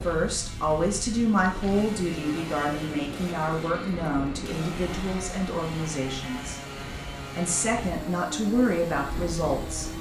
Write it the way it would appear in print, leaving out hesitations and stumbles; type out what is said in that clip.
First, always to do my whole duty regarding making our work known to individuals and organizations. And second, not to worry about the results,